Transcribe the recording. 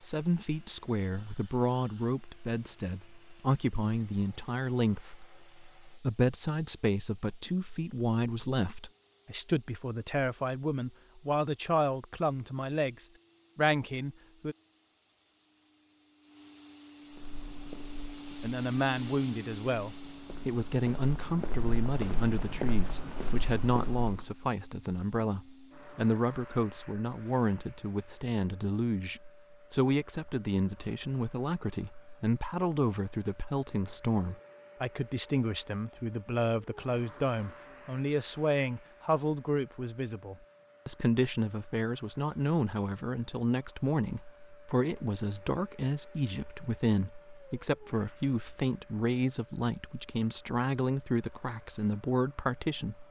7 feet square with a broad roped bedstead occupying the entire length. A bedside space of but 2 feet wide was left. I stood before the terrified woman while the child clung to my legs. Rankin, and then a man wounded as well. It was getting uncomfortably muddy under the trees, which had not long sufficed as an umbrella, and the rubber coats were not warranted to withstand a deluge. So we accepted the invitation with alacrity and paddled over through the pelting storm. I could distinguish them through the blur of the closed dome. Only a swaying, huddled group was visible. This condition of affairs was not known, however, until next morning, for it was as dark as Egypt within, except for a few faint rays of light which came straggling through the cracks in the board partition